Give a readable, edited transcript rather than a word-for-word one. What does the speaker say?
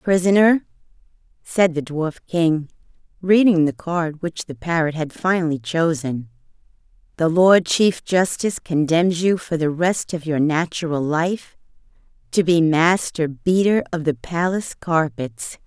"Prisoner," said the Dwarf King, reading the card which the parrot had finally chosen, "the Lord Chief Justice condemns you for the rest of your natural life to be master beater of the palace carpets."